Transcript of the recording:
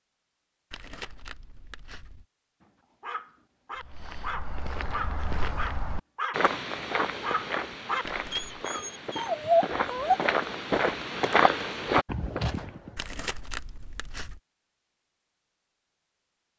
(no speech)